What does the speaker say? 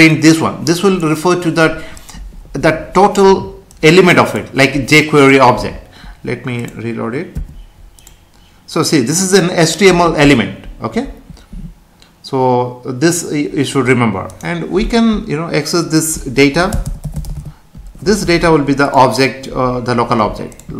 print this one. This will refer to that total element of it, like jQuery object. Let me reload it. So see, this is an HTML element. Okay, so this you should remember, and we can access this data. This data will be the object, the local object.